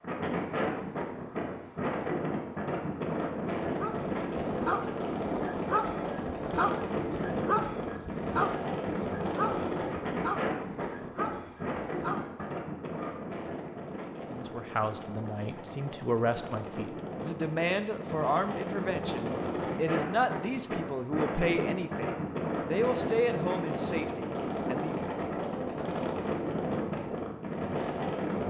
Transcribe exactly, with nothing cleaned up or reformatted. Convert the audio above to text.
These were housed for the night, seemed to arrest my feet. It's a demand for armed intervention. It is not these people who will pay anything. They will stay at home in safety and leave